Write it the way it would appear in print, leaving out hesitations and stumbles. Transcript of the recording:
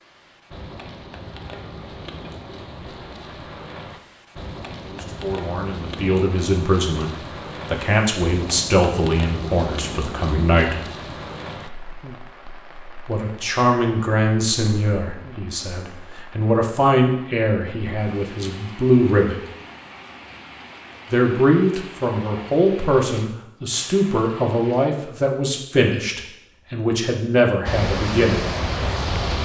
Most forlorn in the field of his imprisonment, the cats waited stealthily in corners for the coming night. "What a charming grand seigneur," he said, "and what a fine air he had with his blue ribbon." There breathed from her whole person the stupor of a life that was finished, and which had never had a beginning.